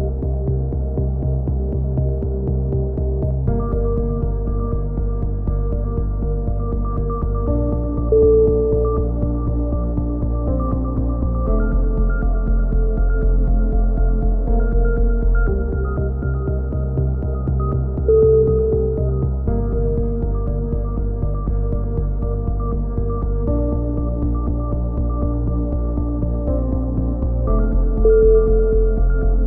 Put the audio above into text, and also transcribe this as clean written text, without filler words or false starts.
(no speech)